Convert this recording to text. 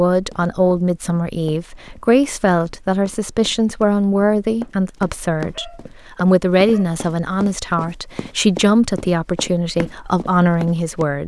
Wood on Old Midsummer Eve, Grace felt that her suspicions were unworthy and absurd, and with the readiness of an honest heart, she jumped at the opportunity of honouring his word.